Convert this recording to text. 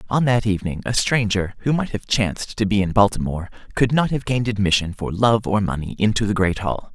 On that evening, a stranger, who might have chanced to be in Baltimore, could not have gained admission for love or money into the Great Hall.